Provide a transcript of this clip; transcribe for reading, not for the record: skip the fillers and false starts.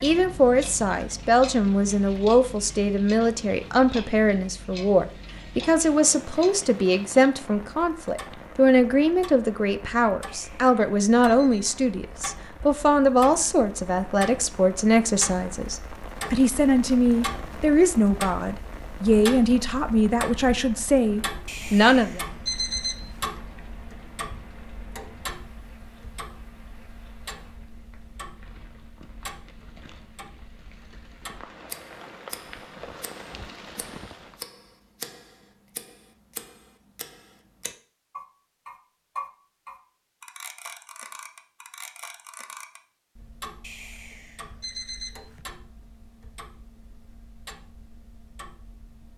Even for its size, Belgium was in a woeful state of military unpreparedness for war, because it was supposed to be exempt from conflict through an agreement of the great powers. Albert was not only studious, but fond of all sorts of athletic sports and exercises. But he said unto me, There is no God. Yea, and he taught me that which I should say. None of them.